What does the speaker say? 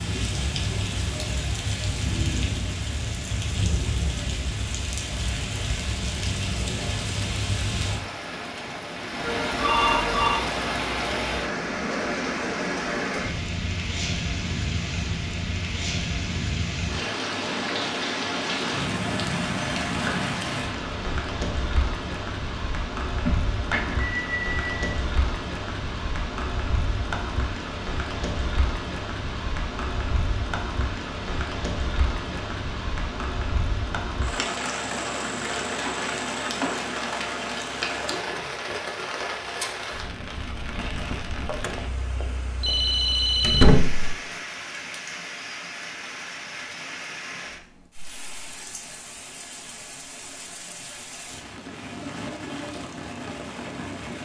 (no speech)